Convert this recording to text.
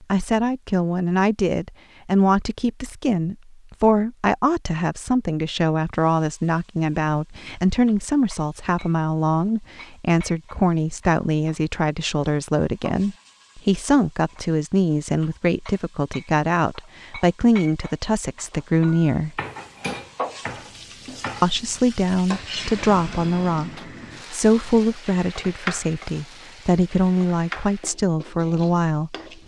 I said I'd kill one, and I did, and want to keep the skin, for I ought to have something to show after all this knocking about and turning somersaults 1/2 a mile long," answered Corny stoutly as he tried to shoulder his load again. He sunk up to his knees and with great difficulty got out by clinging to the tussocks that grew near. Cautiously down to drop on the rock, so full of gratitude for safety that he could only lie quite still for a little while,